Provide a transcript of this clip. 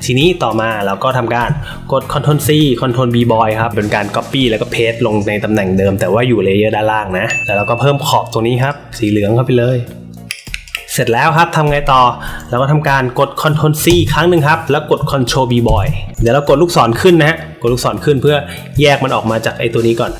ทีนี้ต่อมาเราก็ทำการกด Ctrl C Ctrl B Boy ครับเป็นการ Copy แล้วก็ Paste ลงในตำแหน่งเดิมแต่ว่าอยู่เลเยอร์ด้านล่างนะแต่เราก็เพิ่มขอบตรงนี้ครับสีเหลืองเข้าไปเลยเสร็จแล้วครับทำไงต่อเราก็ทำการกด Ctrl C ครั้งหนึ่งครับแล้วกด Ctrl B Boy เดี๋ยวเรากดลูกศรขึ้นนะฮะกดลูกศรขึ้นเพื่อแยกมันออกมาจากไอ้ตัวนี้ก่อน